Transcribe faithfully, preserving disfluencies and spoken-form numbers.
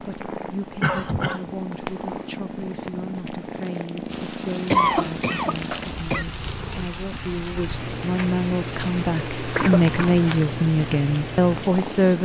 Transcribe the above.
But you can get what I want with a chopper if you're not afraid of going out against odds. I walk the odds, and my man will come back and make a lady of me again. Well, for his servant